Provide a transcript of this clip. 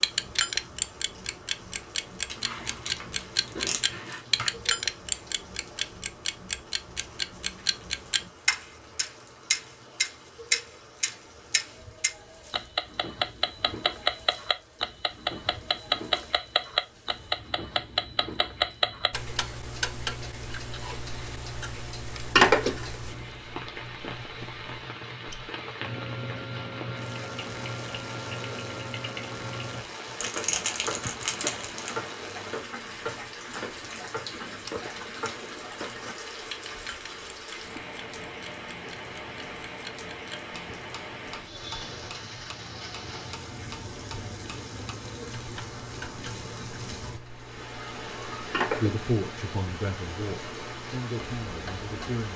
With a porch upon the gravel walk, single panelled into the green